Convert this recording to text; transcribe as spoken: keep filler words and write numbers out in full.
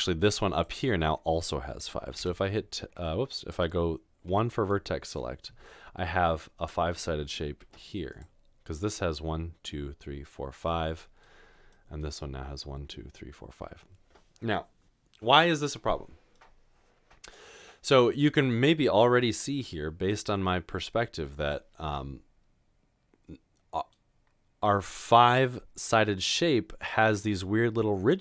Actually, this one up here now also has five. So if I hit, uh, whoops, if I go one for vertex select, I have a five-sided shape here, because this has one, two, three, four, five, and this one now has one, two, three, four, five. Now, why is this a problem? So you can maybe already see here, based on my perspective, that um, our five-sided shape has these weird little ridges